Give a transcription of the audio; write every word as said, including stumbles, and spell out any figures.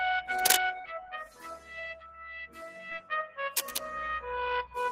(no speech)